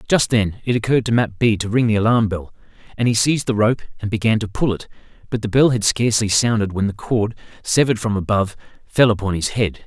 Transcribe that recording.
Just then, it occurred to Map B to ring the alarm bell, and he seized the rope and began to pull it, but the bell had scarcely sounded when the cord, severed from above, fell upon his head.